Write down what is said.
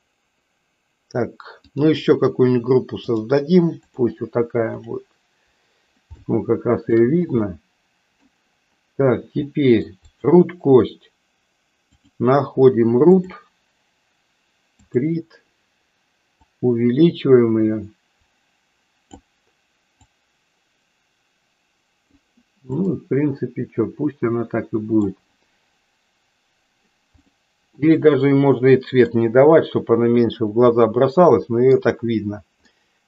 Так, ну еще какую-нибудь группу создадим. Пусть вот такая будет. Ну, как раз ее видно. Так, теперь root кость. Находим root. Create. Увеличиваем ее. Ну, в принципе, что, пусть она так и будет. Ей даже можно и цвет не давать, чтобы она меньше в глаза бросалась, но ее так видно.